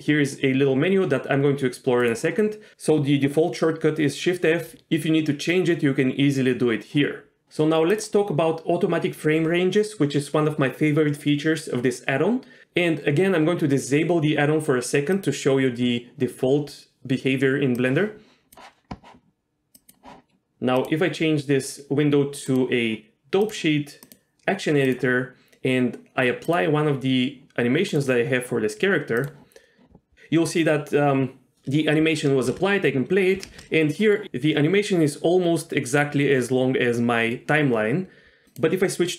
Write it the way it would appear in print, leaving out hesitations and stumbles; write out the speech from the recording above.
Here's a little menu that I'm going to explore in a second. So the default shortcut is Shift F. If you need to change it, you can easily do it here. So now let's talk about automatic frame ranges, which is one of my favorite features of this add-on. And again, I'm going to disable the add-on for a second to show you the default behavior in Blender. Now, if I change this window to a dope sheet action editor and I apply one of the animations that I have for this character, you'll see that the animation was applied. I can play it, and here the animation is almost exactly as long as my timeline. But if I switch